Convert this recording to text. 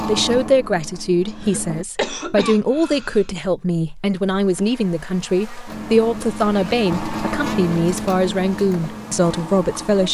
They showed their gratitude, he says, by doing all they could to help me, and when I was leaving the country, the Old Thathana Bain accompanied me as far as Rangoon. As a result of Robert's fellowship